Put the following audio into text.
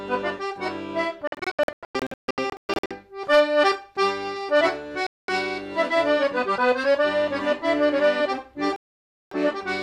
(no speech)